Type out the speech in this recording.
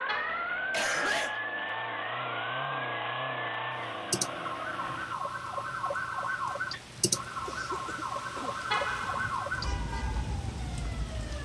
(no speech)